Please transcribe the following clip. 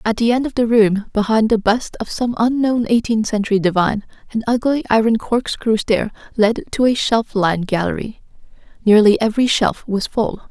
At the end of the room, behind the bust of some unknown 18th century divine, an ugly iron corkscrew stair led to a shelf-lined gallery. Nearly every shelf was full.